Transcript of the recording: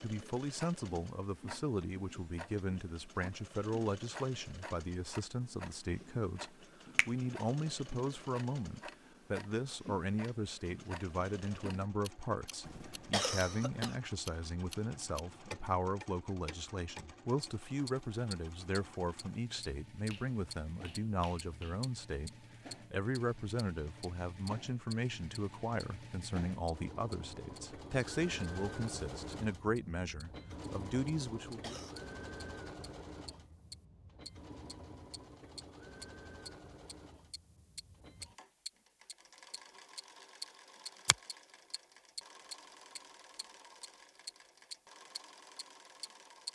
to be fully sensible of the facility which will be given to this branch of federal legislation by the assistance of the state codes, we need only suppose for a moment that this or any other state were divided into a number of parts, each having and exercising within itself a power of local legislation. Whilst a few representatives therefore from each state may bring with them a due knowledge of their own state, every representative will have much information to acquire concerning all the other states. Taxation will consist, in a great measure, of duties which will